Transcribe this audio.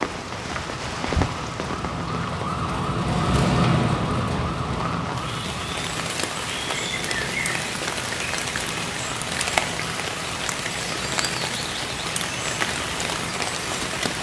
(no speech)